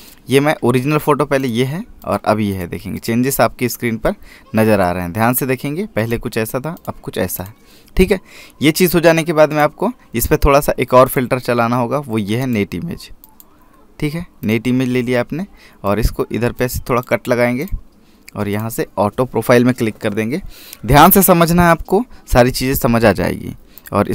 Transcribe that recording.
ये मैं original photo पहले ये है और अब ये है, देखेंगे चेंजेस आपकी स्क्रीन पर नज़र आ रहे हैं। ध्यान से देखेंगे, पहले कुछ ऐसा था, अब कुछ ऐसा है। ठीक है, ये चीज़ हो जाने के बाद में आपको इस पर थोड़ा सा एक और फ़िल्टर चलाना होगा, वो ये है नेट इमेज। ठीक है, नेट इमेज ले लिया आपने और इसको इधर पे से थोड़ा कट लगाएंगे और यहाँ से ऑटो प्रोफाइल में क्लिक कर देंगे। ध्यान से समझना है आपको, सारी चीज़ें समझ आ जाएगी। और